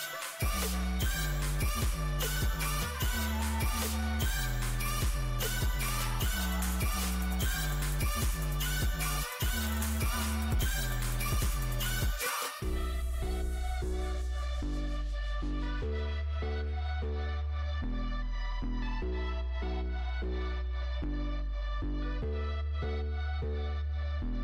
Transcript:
(no speech)